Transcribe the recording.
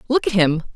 Look at him.